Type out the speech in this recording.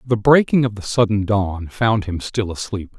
The breaking of the sudden dawn found him still asleep.